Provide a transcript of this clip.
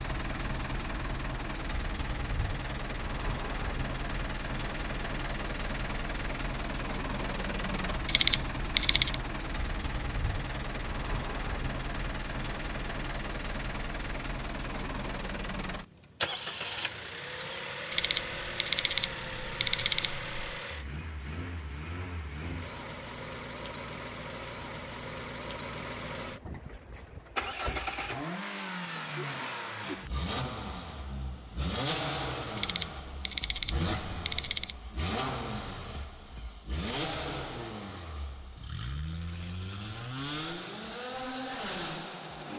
(no speech)